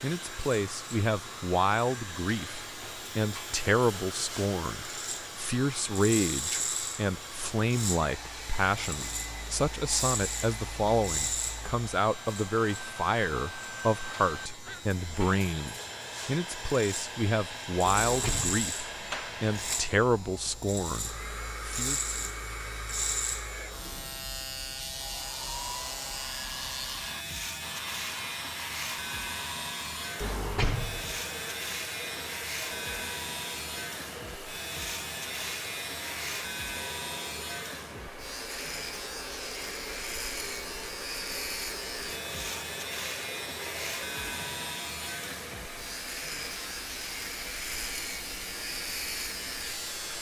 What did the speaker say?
In its place, we have wild grief and terrible scorn, fierce rage and flame-like passion. Such a sonnet as the following comes out of the very fire of heart and brain. In its place, we have wild grief and terrible scorn.